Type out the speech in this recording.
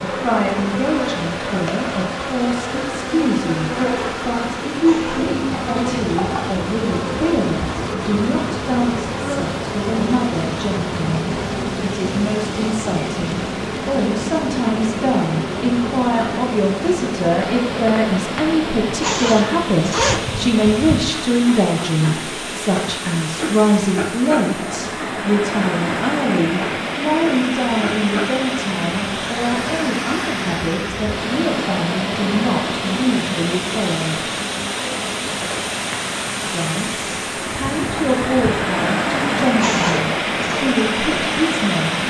By engaging colour, of course, excuse me, but if you pick a tea or really feel it, do not dance set with another gentleman. It is most insulting. Or sometimes done, inquire of your visitor if there is any particular habit she may wish to indulge in, such as rising late, retiring early, lying down in the daytime, or any other habit that your family do not usually follow. Once, hand your board card to the gentleman, who will pick his name